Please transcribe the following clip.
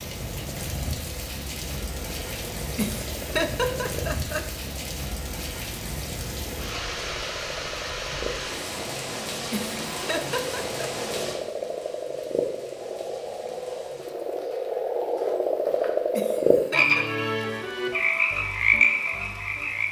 (no speech)